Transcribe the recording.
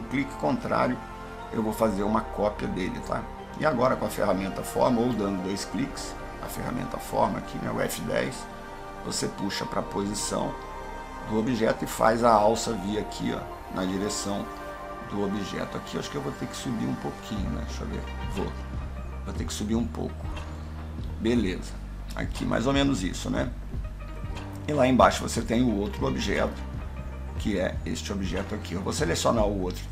clique contrário, eu vou fazer uma cópia dele, tá? E agora com a ferramenta forma, ou dando 2 cliques, a ferramenta forma aqui, né, o F10, você puxa para a posição do objeto e faz a alça vir aqui, ó, na direção do objeto. Aqui eu acho que eu vou ter que subir um pouquinho, né? Deixa eu ver, vou ter que subir um pouco. Beleza, aqui mais ou menos isso, né? E lá embaixo você tem o outro objeto, que é este objeto aqui. Eu vou selecionar o outro